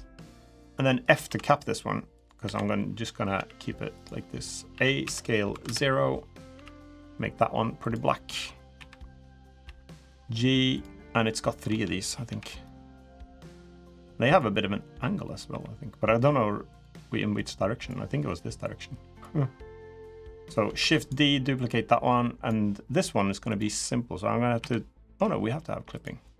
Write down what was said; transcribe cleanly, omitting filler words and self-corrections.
And then F to cap this one, because I'm just gonna keep it like this. A scale 0, make that one pretty black. G, and it's got 3 of these, I think. They have a bit of an angle as well, I think, but I don't know in which direction. I think it was this direction. So Shift D, duplicate that one, and this one is going to be simple. So I'm going to have to, oh no, we have to have clipping.